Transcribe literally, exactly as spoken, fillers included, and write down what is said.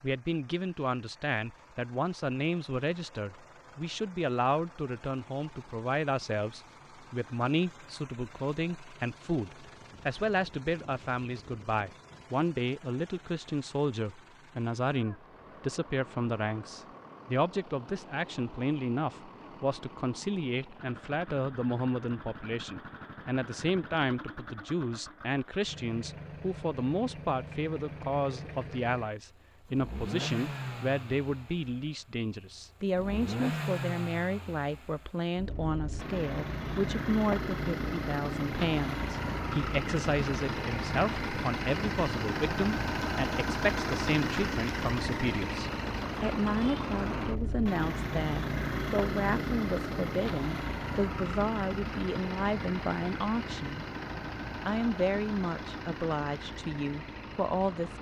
we had been given to understand that once our names were registered, we should be allowed to return home to provide ourselves with money, suitable clothing, and food, as well as to bid our families goodbye. One day, a little Christian soldier, a Nazarene, disappeared from the ranks. The object of this action, plainly enough, was to conciliate and flatter the Mohammedan population, and at the same time to put the Jews and Christians, who for the most part favor the cause of the Allies, in a position where they would be least dangerous. The arrangements for their married life were planned on a scale which ignored the fifty thousand pounds. He exercises it himself on every possible victim and expects the same treatment from his superiors. At nine o'clock it was announced that, though raffling was forbidden, the bazaar would be enlivened by an auction. I am very much obliged to you for all this